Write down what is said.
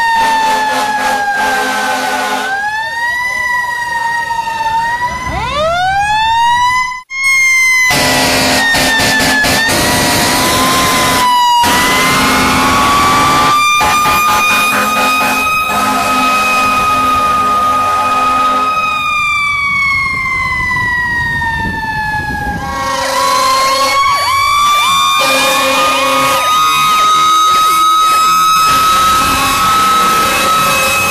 (no speech)